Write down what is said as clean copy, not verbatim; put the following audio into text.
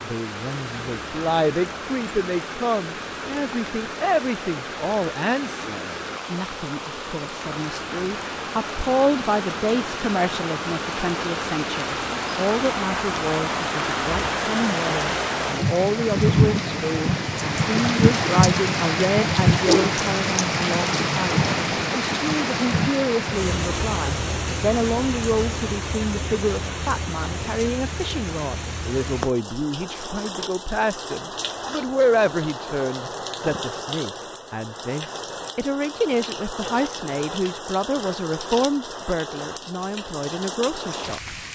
They run, they fly, they creep and they come. Everything, all answering. Nothing, of course, said Miss Drew, appalled by the base commercialism of the 20th century. All that mattered was it was a bright sunny morning, and all the others were at school, and he was driving a red and yellow caravan alongside her. She squealed at him furiously in reply. Then along the road could be seen the figure of a fat man carrying a fishing rod. Little Boy Blue, he tried to go past him, but wherever he turned, except the snake had face. It originated with the housemaid whose brother was a reformed burglar now employed in a grocer's shop.